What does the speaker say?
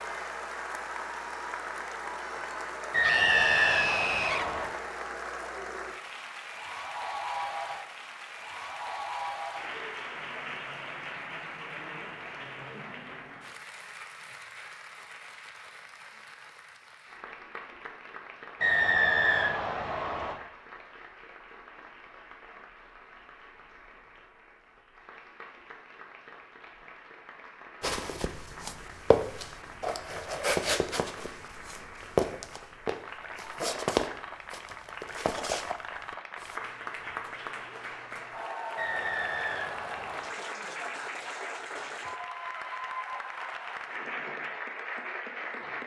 (no speech)